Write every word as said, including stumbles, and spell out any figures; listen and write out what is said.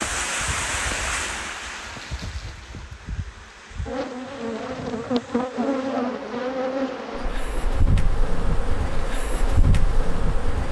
(no speech)